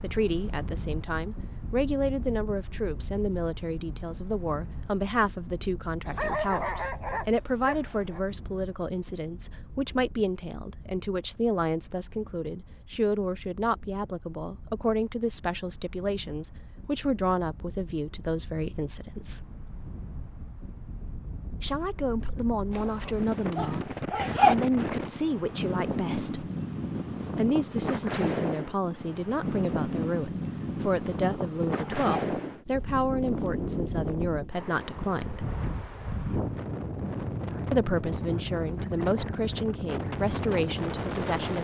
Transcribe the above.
The treaty, at the same time, regulated the number of troops and the military details of the war on behalf of the two contracting powers, and it provided for diverse political incidents which might be entailed, and to which the alliance thus concluded should or should not be applicable according to the special stipulations which were drawn up with a view to those very incidents. Shall I go and put them on one after another, Mamma? And then you could see which you like best. And these vicissitudes in their policy did not bring about their ruin, for at the death of Louis XII, their power and importance in southern Europe had not declined. For the purpose of ensuring to the Most Christian King restoration to the possession of